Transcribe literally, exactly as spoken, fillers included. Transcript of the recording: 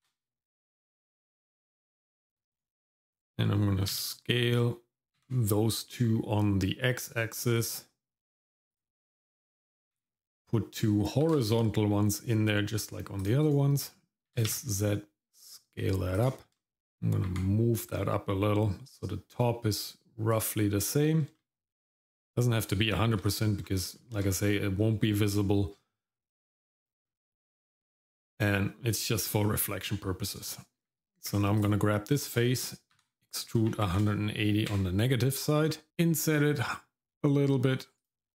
And I'm going to scale those two on the x-axis. Put two horizontal ones in there, just like on the other ones. S Z, scale that up. I'm going to move that up a little so the top is roughly the same. Doesn't have to be one hundred percent because, like I say, it won't be visible. And it's just for reflection purposes. So now I'm going to grab this face, extrude one hundred eighty on the negative side, inset it a little bit,